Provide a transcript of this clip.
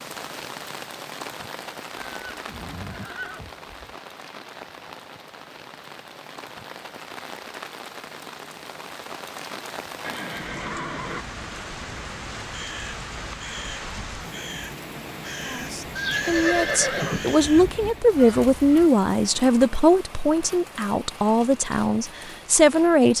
It was looking at the river with new eyes to have the poet pointing out all the towns, 7 or 8